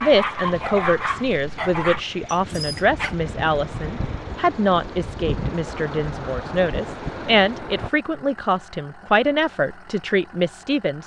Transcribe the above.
This and the covert sneers with which she often addressed Miss Allison had not escaped Mr. Dinsmore's notice, and it frequently cost him quite an effort to treat Miss Stevens